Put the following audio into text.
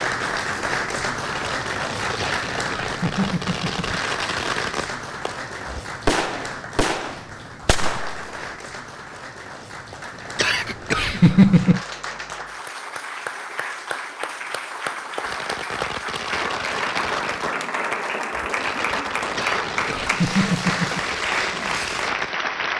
(no speech)